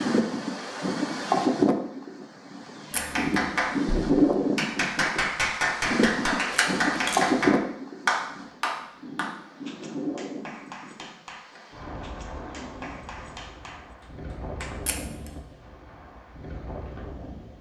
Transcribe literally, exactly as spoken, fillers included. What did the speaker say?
(no speech)